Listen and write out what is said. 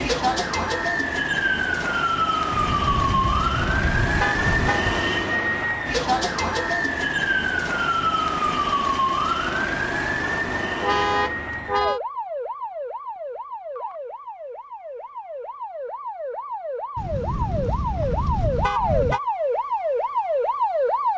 (no speech)